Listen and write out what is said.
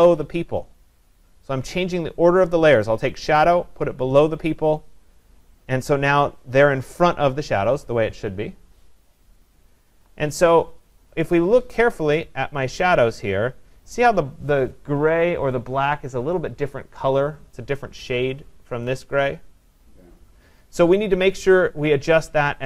below the people. So I'm changing the order of the layers. I'll take shadow, put it below the people, and so now they're in front of the shadows, the way it should be. And so if we look carefully at my shadows here, see how the gray or the black is a little bit different color? It's a different shade from this gray. Yeah. So we need to make sure we adjust that